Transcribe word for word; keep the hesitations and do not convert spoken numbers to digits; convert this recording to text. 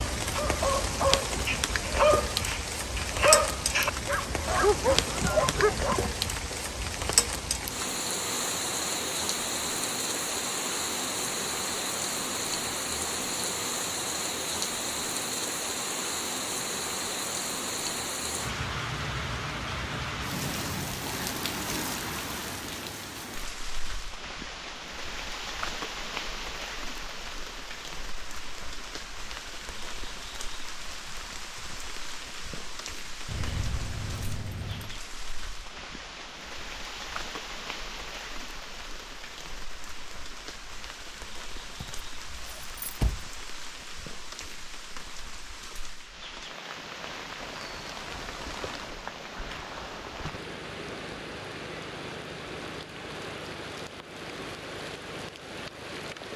(no speech)